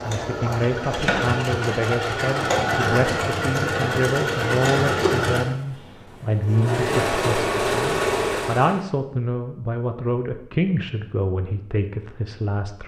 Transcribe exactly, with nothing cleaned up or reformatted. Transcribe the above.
As the king raised up his hand over the beggar's head, he blessed the seas and rivers and all that is therein, by the means of his trust. But I sought to know by what road a king should go when he taketh his last